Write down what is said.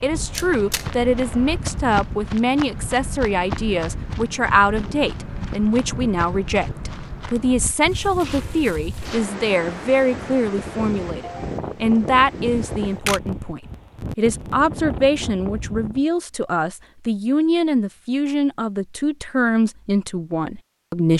It is true that it is mixed up with many accessory ideas which are out of date and which we now reject. But the essential of the theory is there very clearly formulated, and that is the important point. It is observation which reveals to us the union and the fusion of the two terms into one, cognition.